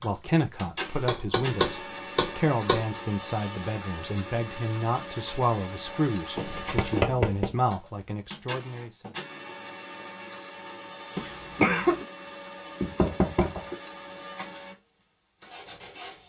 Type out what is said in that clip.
While Kennicott put up his windows, Carol danced inside the bedrooms and begged him not to swallow the screws, which he held in his mouth like an extraordinary set.